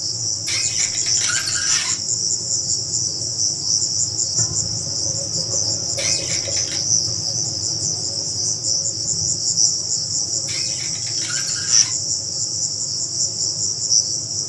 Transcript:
(no speech)